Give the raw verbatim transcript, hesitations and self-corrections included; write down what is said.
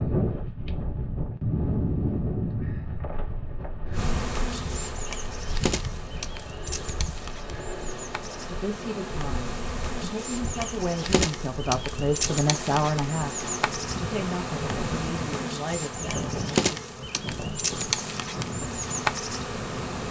With this heated pond, taking himself away hid himself about the place for the next hour and a half, to say nothing of the easier, lighter tasks of the